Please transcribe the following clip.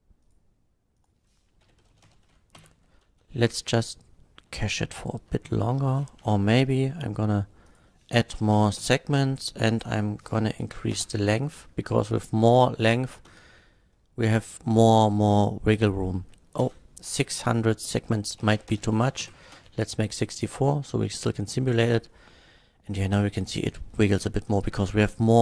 Let's just cache it for a bit longer, or maybe I'm gonna add more segments and I'm gonna increase the length, because with more length we have more wiggle room. Oh, 600 segments might be too much. Let's make 64 so we still can simulate it. And yeah, now we can see it wiggles a bit more because we have more